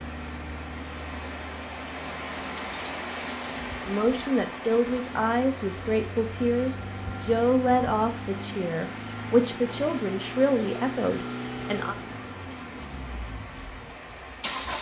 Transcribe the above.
Motion that filled his eyes with grateful tears, Joe led off the cheer, which the children shrilly echoed, and